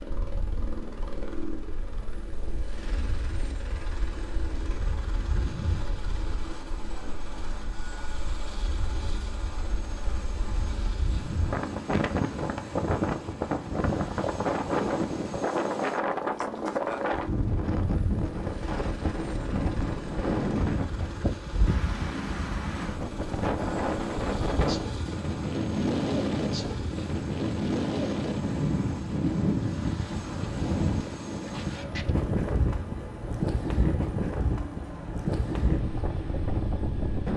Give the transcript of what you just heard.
(no speech)